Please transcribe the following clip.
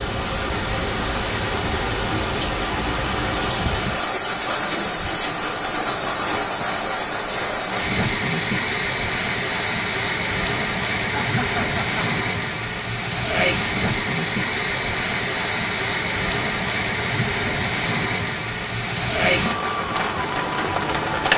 (no speech)